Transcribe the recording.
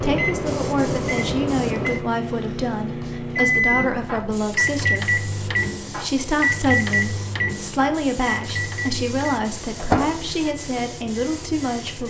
Take this little orphan as you know your good wife would have done, as the daughter of her beloved sister." She stopped suddenly, slightly abashed, as she realized that perhaps she had said a little too much for